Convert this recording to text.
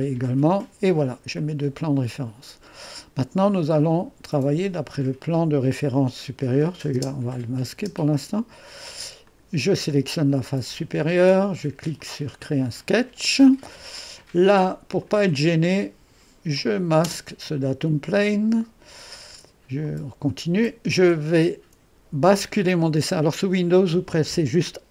également. Et voilà, j'ai mes 2 plans de référence. Maintenant, nous allons travailler d'après le plan de référence supérieur. Celui-là, on va le masquer pour l'instant. Je sélectionne la face supérieure, je clique sur créer un sketch. Là, pour ne pas être gêné, je masque ce datum plane. Je continue. Je vais basculer mon dessin. Alors sous Windows, vous pressez juste